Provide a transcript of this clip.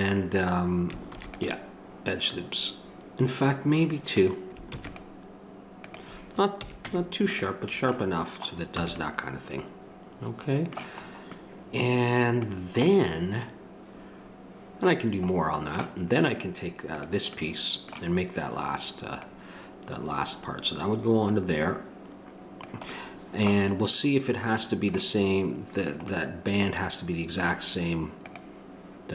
And yeah, edge loops. In fact, maybe 2. Not too sharp, but sharp enough so that it does that kind of thing. Okay. And then I can do more on that. And then I can take this piece and make that last part. So that would go onto there. And we'll see if it has to be the same, that band has to be the exact same